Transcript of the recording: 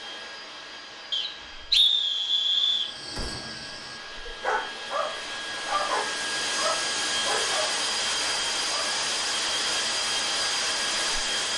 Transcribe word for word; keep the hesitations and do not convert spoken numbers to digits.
(no speech)